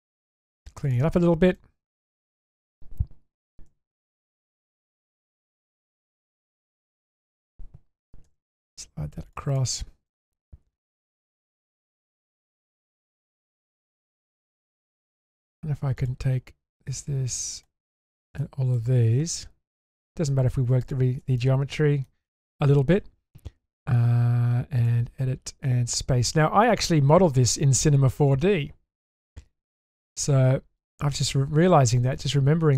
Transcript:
Cleaning it up a little bit. Slide that across. And if I can take this, and all of these, doesn't matter if we work the geometry a little bit, and edit and space. Now, I actually modeled this in Cinema 4D. So I'm just realizing that, just remembering